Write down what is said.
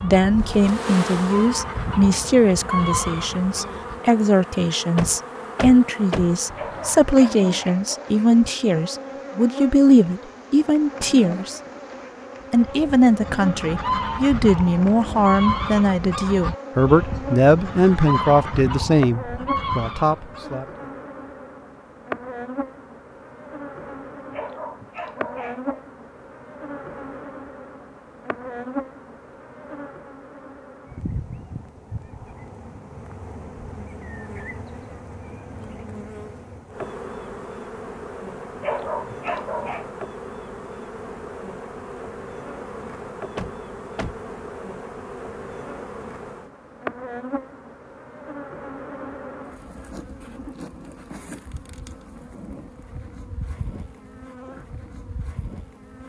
Then came interviews, mysterious conversations, exhortations, entreaties, supplications, even tears. Would you believe it? Even tears. And even in the country, you did me more harm than I did you. Herbert, Neb, and Pencroft did the same, while Top slept.